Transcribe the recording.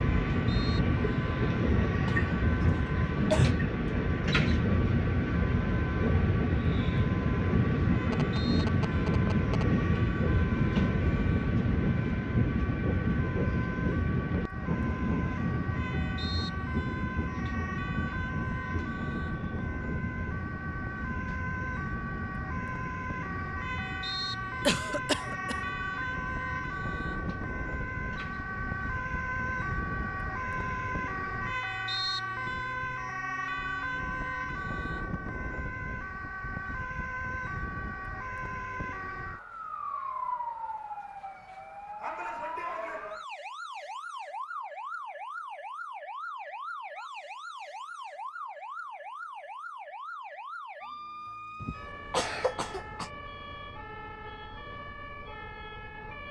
(no speech)